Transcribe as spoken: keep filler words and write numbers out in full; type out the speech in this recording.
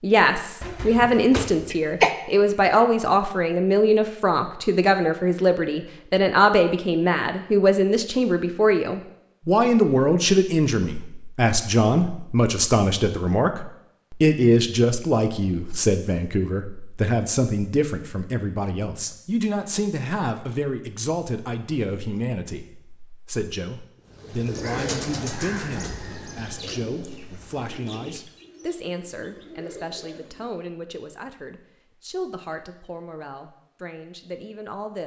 Yes, we have an instance here. It was by always offering a million of francs to the governor for his liberty that an abbé became mad, who was in this chamber before you. Why in the world should it injure me? Asked John, much astonished at the remark. It is just like you, said Vancouver, to have something different from everybody else. You do not seem to have a very exalted idea of humanity, said Joe. Then why did you defend him? Asked Joe, with flashing eyes. This answer, and especially the tone in which it was uttered, chilled the heart of poor Morel. Strange that even all this